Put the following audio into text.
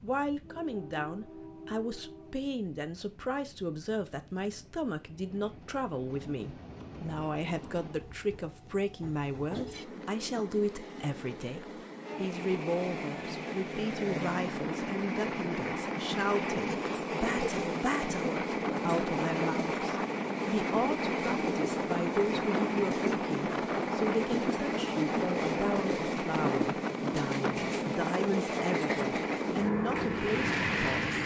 While coming down, I was pained and surprised to observe that my stomach did not travel with me. Now I have got the trick of breaking my word, I shall do it every day. His revolvers, repeating rifles, and ducking guns, shouting, "Battle! Battle!" out of their mouths. The art practiced by those who give you a cookie, so they can touch you for a barrel of flour, diamonds, diamonds everywhere, and not a place to pause.